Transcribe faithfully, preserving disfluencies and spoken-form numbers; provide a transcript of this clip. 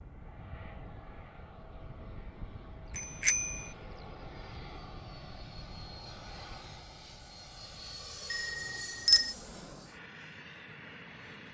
(no speech)